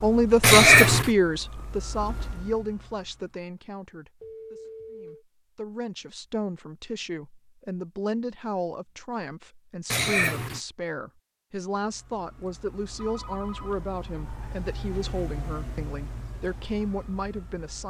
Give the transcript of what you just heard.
Only the thrust of spears, the soft, yielding flesh that they encountered, the scream, the wrench of stone from tissue, and the blended howl of triumph and scream of despair. His last thought was that Lucille's arms were about him and that he was holding her. There came what might have been a